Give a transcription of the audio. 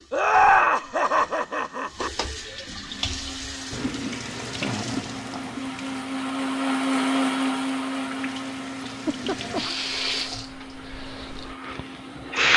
(no speech)